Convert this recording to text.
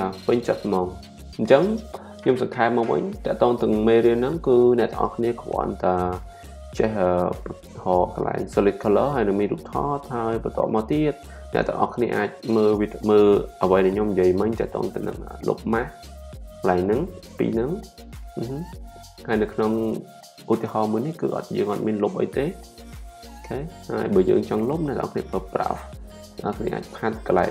ពេញចិត្តហ្មងអញ្ចឹងខ្ញុំសង្ខេបមកវិញតើតើទាំងមេរៀនហ្នឹងគឺអ្នកទាំងអស់គ្នាគ្រាន់តែចេះហៅកន្លែង solid color ហើយនឹងមានរូបថតហើយបន្តមកទៀតអ្នកទាំងអស់គ្នាអាចមើលអ្វីដែលខ្ញុំនិយាយមិញតើតើទៅនឹងលុបម៉ាស់កន្លែងហ្នឹងពីរហ្នឹងហើយនៅក្នុងឧទាហរណ៍មួយនេះគឺយើងអត់មានលុបអីទេអូខេហើយបើយើងចង់លុបអ្នកទាំងអស់គ្នាប្រើប្រាស់អ្នកទាំងអស់គ្នាអាចផាត់កន្លែង